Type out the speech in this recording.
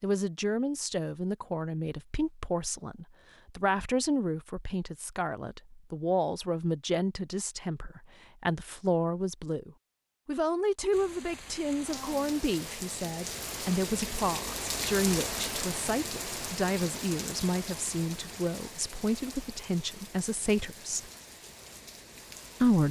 There was a German stove in the corner made of pink porcelain. The rafters and roof were painted scarlet, the walls were of magenta distemper, and the floor was blue. "We've only 2 of the big tins of corned beef," he said, and there was a pause, during which, to a sightless, Diva's ears might have seemed to grow as pointed with attention as a satyr's. "Our